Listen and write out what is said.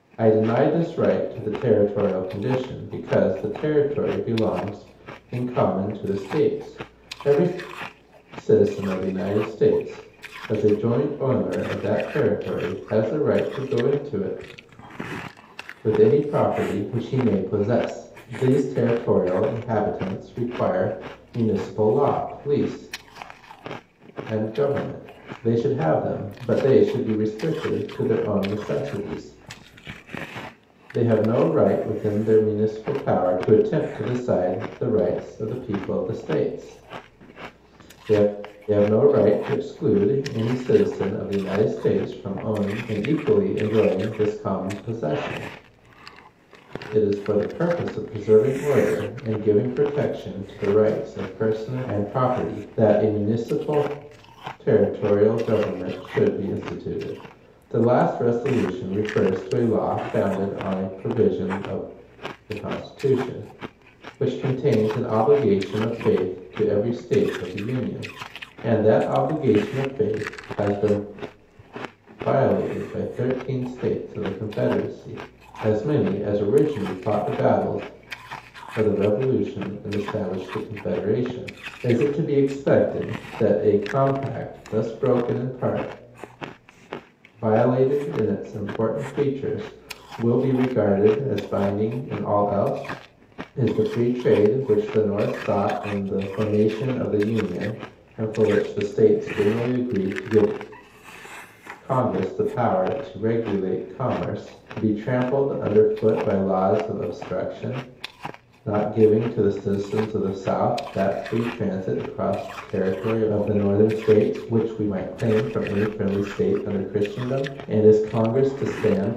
I deny this right to the territorial condition because the territory belongs in common to the states. Every citizen of the United States, as a joint owner of that territory, has the right to go into it with any property which he may possess. These territorial inhabitants require municipal law, police, and government. They should have them, but they should be restricted to their own necessities. They have no right within their municipal power to attempt to decide the rights of the people of the states. They have no right to exclude any citizen of the United States from owning and equally enjoying this common possession. It is for the purpose of preserving order and giving protection to the rights of person and property that a municipal territorial government should be instituted. The last resolution refers to a law founded on a provision of the Constitution, which contains an obligation of faith to every state of the Union, and that obligation of faith has been violated by 13 states of the Confederacy, as many as originally fought the battles of the Revolution and established the Confederation. Is it to be expected that a compact thus broken in part, violated in its important features, will be regarded as binding in all else? Is the free trade which the North sought in the formation of the Union, and for which the states generally agreed to give Congress the power to regulate commerce, to be trampled underfoot by laws of obstruction, not giving to the citizens of the South that free transit across the territory of the northern states which we might claim from any friendly state under Christendom? And is Congress to stand